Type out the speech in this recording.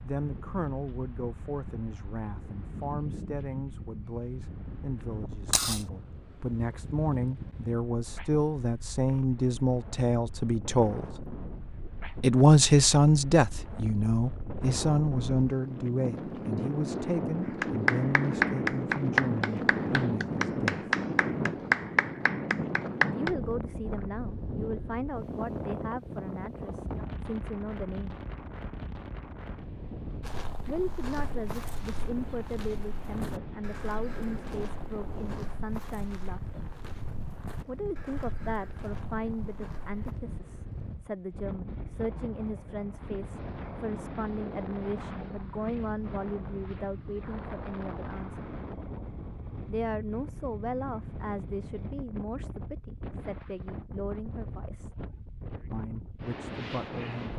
Then the colonel would go forth in his wrath, and farmsteadings would blaze and villages crumble. But next morning there was still that same dismal tale to be told. It was his son's death, you know. His son was under Douai, and he was taken, and then in escaping from Germany, he met his death. You will go to see them now. You will find out what they have for an address, since you know the name. Will could not resist this imperturbable temper, and the cloud in his face broke into sunshiny laughter. "What do you think of that for a fine bit of antithesis?" said the German, searching in his friend's face for responding admiration, but going on volubly without waiting for any other answer. "They are no so well off as they should be, more's the pity," said Peggy, lowering her voice. Which the butler had